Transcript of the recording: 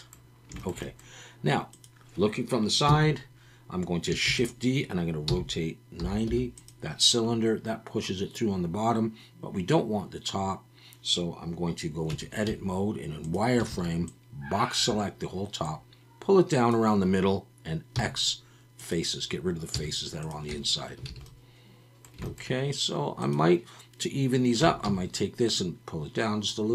Okay, now looking from the side, I'm going to Shift D and I'm going to rotate 90. That cylinder, that pushes it through on the bottom, but we don't want the top. So I'm going to go into edit mode and in wireframe, box select the whole top, pull it down around the middle and X faces. Get rid of the faces that are on the inside. Okay, so I might, to even these up, I might take this and pull it down just a little.